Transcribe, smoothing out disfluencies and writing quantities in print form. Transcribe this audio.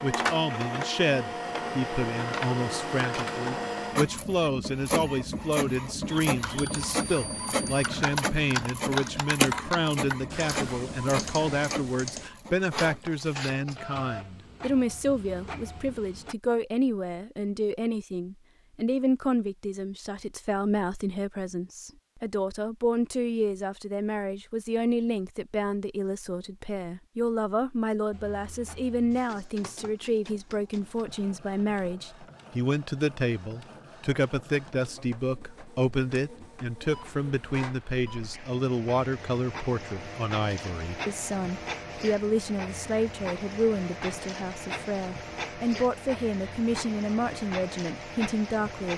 which Almond shed, he put in almost frantically, which flows and has always flowed in streams, which is spilt like champagne, and for which men are crowned in the capital and are called afterwards benefactors of mankind. Little Miss Sylvia was privileged to go anywhere and do anything, and even convictism shut its foul mouth in her presence. A daughter, born 2 years after their marriage, was the only link that bound the ill-assorted pair. Your lover, my Lord Bellasis, even now thinks to retrieve his broken fortunes by marriage. He went to the table, took up a thick dusty book, opened it, and took from between the pages a little watercolor portrait on ivory. His son, the abolition of the slave trade had ruined the Bristol house of Frere, and bought for him a commission in a marching regiment, hinting darkly of